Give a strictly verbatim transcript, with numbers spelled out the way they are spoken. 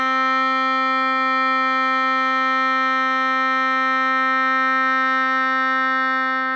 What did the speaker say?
(no speech)